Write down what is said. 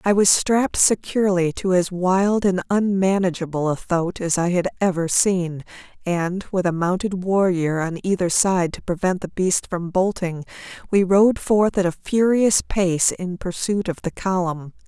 I was strapped securely to as wild and unmanageable a thoat as I had ever seen, and, with a mounted warrior on either side to prevent the beast from bolting, we rode forth at a furious pace in pursuit of the column.